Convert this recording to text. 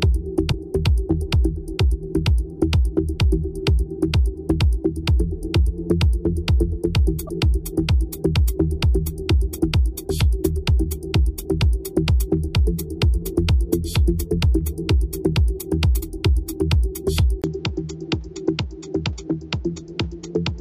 (no speech)